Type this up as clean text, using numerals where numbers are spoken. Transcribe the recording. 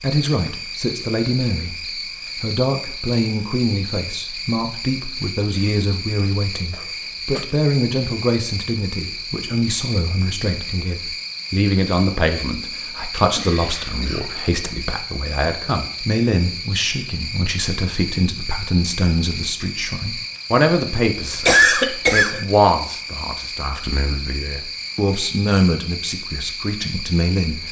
At his right sits the Lady Mary, her dark, plain, queenly face marked deep with those years of weary waiting, but bearing the gentle grace and dignity which only sorrow and restraint can give. Leaving it on the pavement, I clutched the lobster and walked hastily back the way I had come. Mei Lin was shaking when she set her feet into the patterned stones of the street shrine. Whatever the papers said, it was the hottest afternoon of the year. Dwarfs murmured an obsequious greeting to Mei Lin